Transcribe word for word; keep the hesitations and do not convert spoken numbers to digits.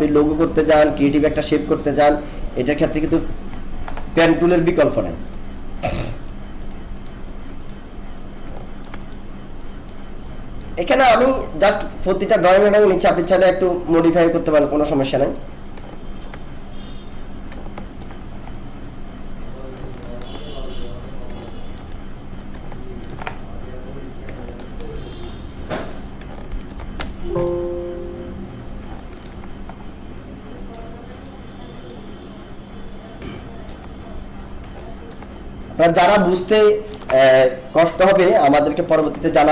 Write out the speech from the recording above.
Logo করতে যান, creative একটা শেপ করতে যান, এটার ক্ষেত্রে কিন্তু পেন টুলের বিকল্প নেই। এখানে আমি জাস্ট প্রতিটা ড্রয়িং এর নিচে আপনি চাইলে একটু মডিফাই করতে পারেন, কোনো সমস্যা নাই। যারা বুঝতে কষ্ট হবে আমাদেরকে পরবর্তীতে জানা